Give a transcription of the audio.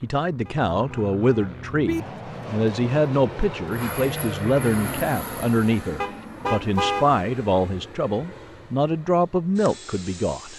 He tied the cow to a withered tree, and as he had no pitcher, he placed his leathern cap underneath her. But in spite of all his trouble, not a drop of milk could be got.